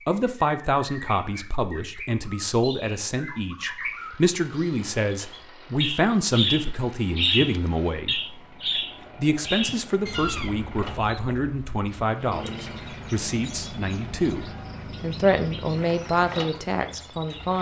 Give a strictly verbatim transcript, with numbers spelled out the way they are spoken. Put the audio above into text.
Of the five thousand copies published and to be sold at a cent each, Mister Greeley says, "We found some difficulty in giving them away." The expenses for the first week were five hundred twenty-five dollars, receipts ninety-two dollars. And threatened or made bodily attacks upon the farm.